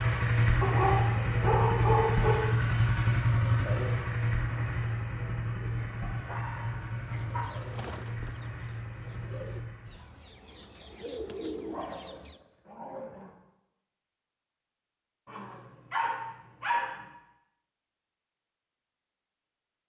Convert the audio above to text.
(no speech)